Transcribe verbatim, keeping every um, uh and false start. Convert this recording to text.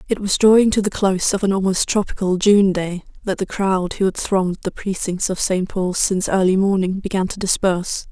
It was drawing to the close of an almost tropical June day that the crowd who had thronged the precincts of Saint Paul's since early morning began to disperse.